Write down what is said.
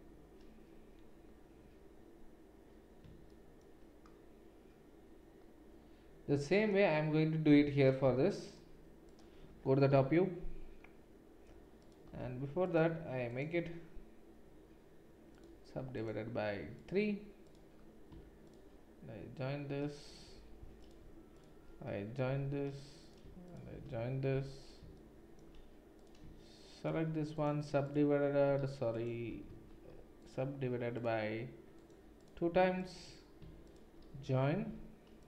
The same way I am going to do it here for this. Go to the top view, and before that I make it subdivided by 3. I join this, I join this, and I join this. Select this one, subdivided by 2 times, join,